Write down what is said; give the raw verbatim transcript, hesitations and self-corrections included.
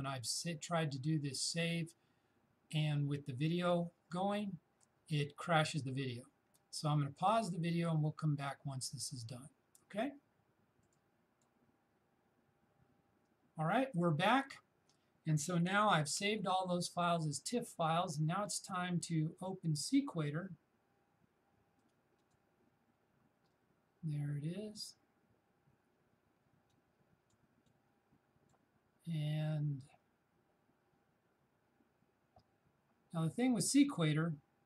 When I've tried to do this save and with the video going, it crashes the video. So I'm going to pause the video and we'll come back once this is done. Okay? Alright, we're back. And so now I've saved all those files as TIFF files, and now it's time to open Seequator. There it is. And now the thing with Seequator